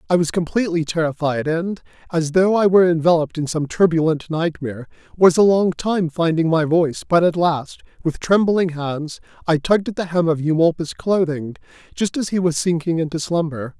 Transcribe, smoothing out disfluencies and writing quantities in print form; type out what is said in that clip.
I was completely terrified and, as though I were enveloped in some turbulent nightmare, was a long time finding my voice, but at last, with trembling hands, I tugged at the hem of Eumolpus' clothing, just as he was sinking into slumber.